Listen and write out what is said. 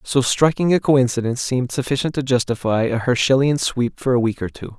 so striking a coincidence seemed sufficient to justify a Herschelian sweep for a week or two.